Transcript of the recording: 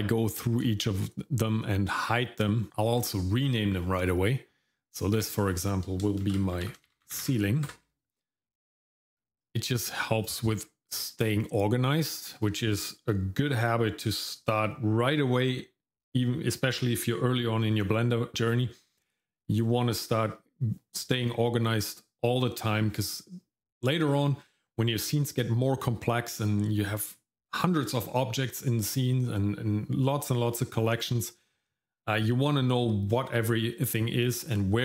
go through each of them and hide them, I'll also rename them right away. So this, for example, will be my ceiling. It just helps with staying organized, which is a good habit to start right away, even especially if you're early on in your Blender journey. You want to start staying organized all the time, because later on, when your scenes get more complex and you have hundreds of objects in the scene and lots of collections, you want to know what everything is and where